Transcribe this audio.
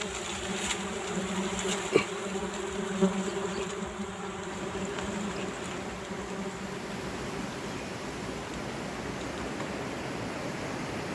(no speech)